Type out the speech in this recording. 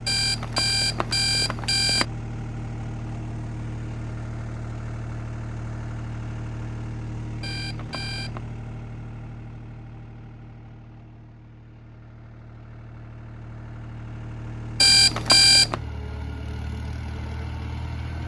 (no speech)